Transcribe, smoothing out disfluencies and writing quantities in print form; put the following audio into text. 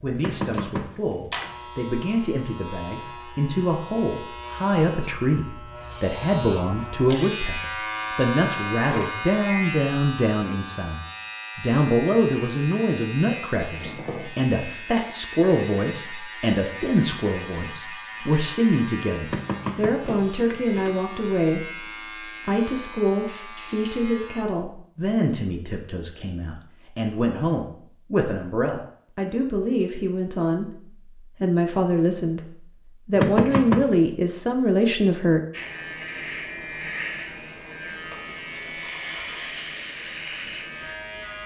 When these stumps were full, they began to empty the bags into a hole high up a tree that had belonged to a woodpecker. The nuts rattled down, down, down inside. Down below there was a noise of nutcrackers, and a fat squirrel voice and a thin squirrel voice were singing together. Thereupon Turkey and I walked away, I to school, he to his kettle. Then Timmy Tiptoes came out and went home with an umbrella. I do believe, he went on, and my father listened, that Wandering Willie is some relation of her.